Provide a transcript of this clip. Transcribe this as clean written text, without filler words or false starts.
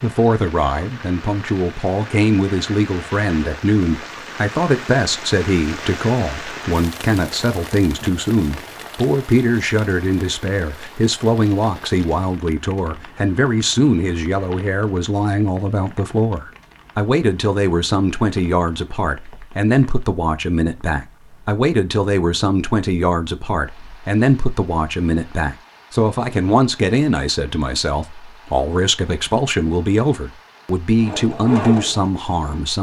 The fourth arrived, and punctual Paul came with his legal friend at noon. "I thought it best," said he, "to call. One cannot settle things too soon." Poor Peter shuddered in despair. His flowing locks he wildly tore, and very soon his yellow hair was lying all about the floor. I waited till they were some 20 yards apart, and then put the watch a minute back. I waited till they were some 20 yards apart, and then put the watch a minute back. "So if I can once get in," I said to myself, "all risk of expulsion will be over. Would be to undo some harm,